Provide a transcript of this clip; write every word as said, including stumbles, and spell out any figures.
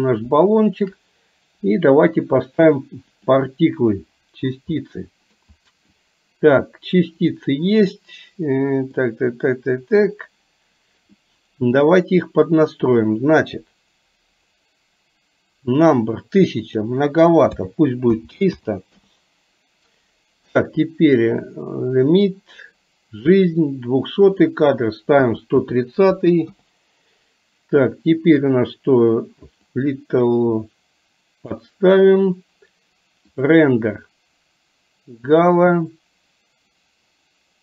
наш баллончик. И давайте поставим партиклы, частицы. Так, частицы есть. Э, так, так, так, так, так. Давайте их поднастроим. Значит, number тысяча многовато. Пусть будет триста. Так, теперь лимит. Жизнь. двухсотый кадр. Ставим сто тридцатый. Так, теперь у нас сто little подставим. Рендер. Гала.